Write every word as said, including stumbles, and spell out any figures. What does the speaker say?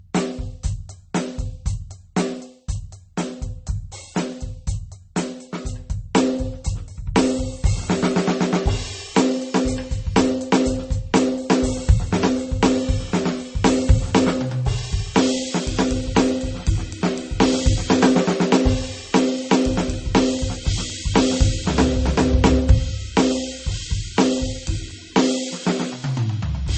(no speech)